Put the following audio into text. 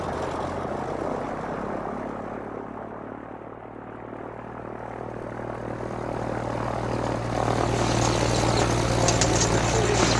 (no speech)